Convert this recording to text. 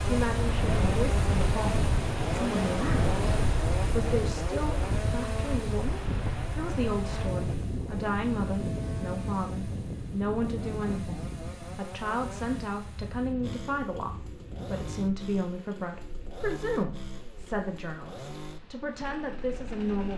You imagine sharing this but there's still after a woman? That was the old story. A dying mother, no father, no one to do anything. A child sent out to cunningly defy the law, but it seemed to be only for bread. Presume, said the journalist, to pretend that this is a normal